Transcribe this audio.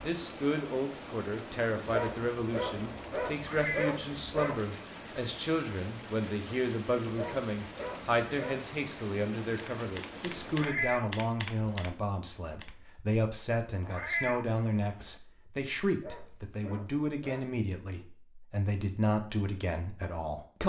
This good old courter, terrified at the revolution, takes refuge in slumber, as children, when they hear the bugaboo coming, hide their heads hastily under their coverlet. It scooted down a long hill on a bobsled. They upset and got snow down their necks. They shrieked that they would do it again immediately, and they did not do it again at all.